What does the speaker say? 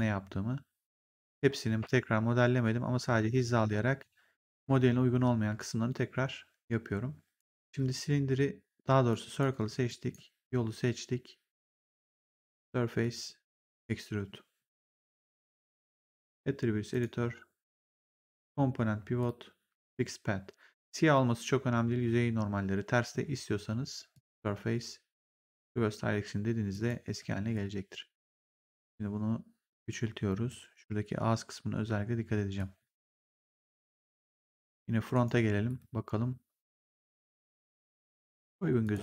ne yaptığımı. Hepsini tekrar modellemedim ama sadece hizalayarak modeline uygun olmayan kısımlarını tekrar yapıyorum. Şimdi silindiri, daha doğrusu circle'ı seçtik. Yolu seçtik. Surface, Extrude. Attributes Editor. Component Pivot, Fix Path. Siyah olması çok önemli değil. Yüzey normalleri terste istiyorsanız Surface, Reverse Direction dediğinizde eski haline gelecektir. Şimdi bunu küçültüyoruz. Şuradaki ağız kısmına özellikle dikkat edeceğim. Yine front'a gelelim. Bakalım. Uygun gözüküyor.